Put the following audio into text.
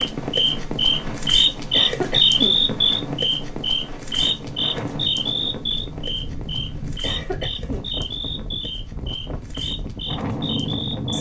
(no speech)